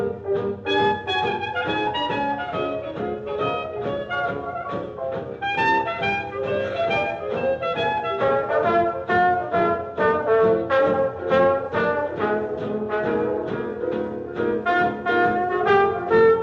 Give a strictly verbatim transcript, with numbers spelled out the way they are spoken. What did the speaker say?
(no speech)